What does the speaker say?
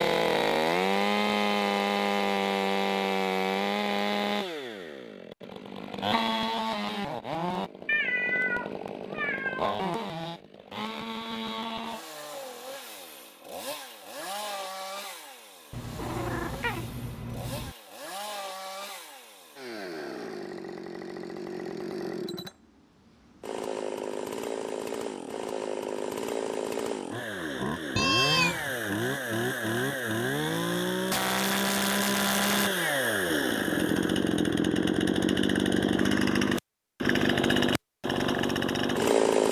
(no speech)